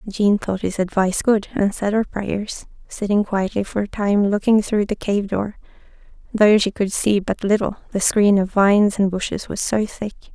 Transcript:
Jean thought his advice good and said her prayers, sitting quietly for a time looking through the cave door. Though she could see but little, the screen of vines and bushes was so thick.